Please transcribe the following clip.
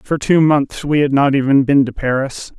For 2 months, we had not even been to Paris.